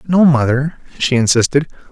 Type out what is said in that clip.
No, Mother, she insisted.